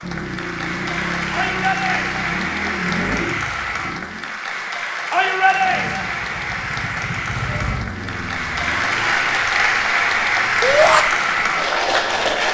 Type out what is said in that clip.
Are you ready? Are you ready? What?